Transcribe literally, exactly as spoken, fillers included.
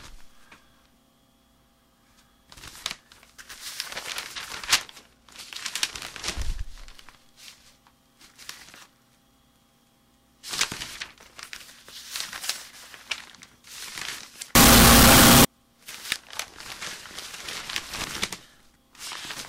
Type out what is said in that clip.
(no speech)